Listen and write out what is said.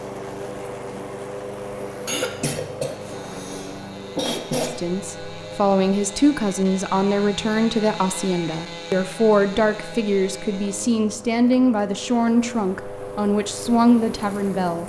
Following his two cousins on their return to the hacienda. Their 4 dark figures could be seen standing by the shorn trunk on which swung the tavern bell.